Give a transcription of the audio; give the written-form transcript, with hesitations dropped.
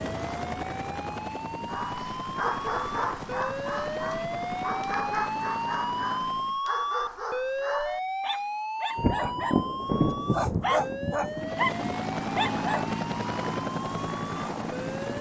(no speech)